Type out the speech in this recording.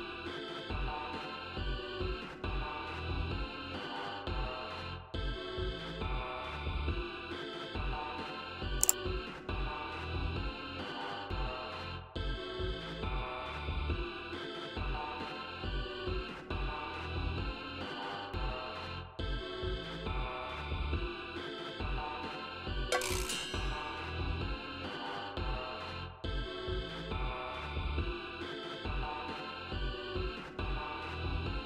(no speech)